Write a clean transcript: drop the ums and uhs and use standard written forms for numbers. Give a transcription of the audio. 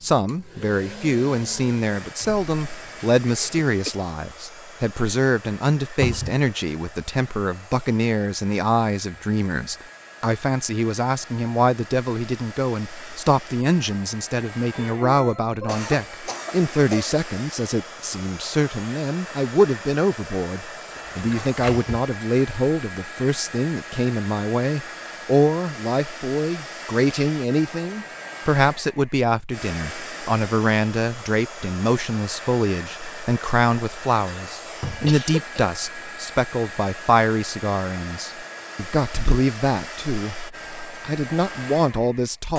Some, very few and seen there but seldom, led mysterious lives, had preserved an undefaced energy with the temper of buccaneers and the eyes of dreamers. I fancy he was asking him why the devil he didn't go and stop the engines instead of making a row about it on deck. In 30 seconds, as it seemed certain then, I would have been overboard. And do you think I would not have laid hold of the first thing that came in my way? Oar, life-buoy, grating, anything? Perhaps it would be after dinner, on a veranda draped in motionless foliage and crowned with flowers, in the deep dusk speckled by fiery cigar ends. You've got to believe that, too. I did not want all this talk.